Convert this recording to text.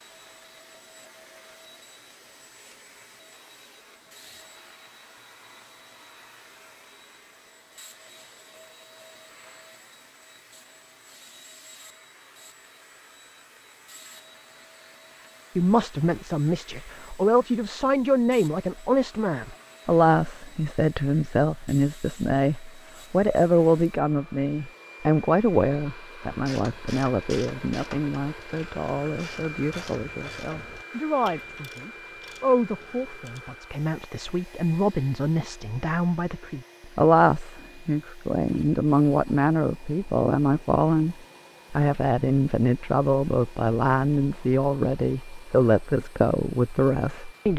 You must have meant some mischief, or else you'd have signed your name like an honest man. Alas, he said to himself in his dismay, whatever will become of me? I am quite aware that my wife Penelope is nothing like so tall or so beautiful as yourself. Derived from him? Oh, the hawthorn buds came out this week, and robins are nesting down by the creek. Alas, he exclaimed, among what manner of people am I fallen? I have had infinite trouble both by land and sea already, so let this go with the rest.